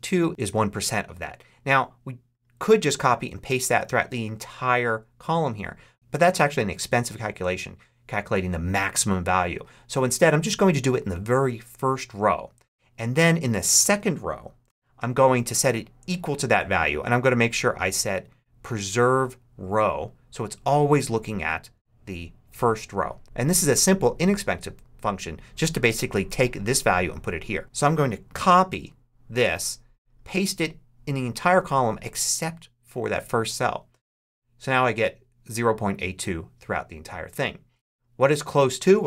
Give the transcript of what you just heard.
2 is 1% of that. Now we could just copy and paste that throughout the entire column here. But that's actually an expensive calculation, calculating the maximum value. So instead I'm just going to do it in the very first row. And then in the second row I'm going to set it equal to that value. And I'm going to make sure I set preserve row so it's always looking at the first row. And this is a simple inexpensive function just to basically take this value and put it here. So I'm going to copy this, paste it in the entire column except for that first cell. So now I get 0.82 throughout the entire thing. What is close to?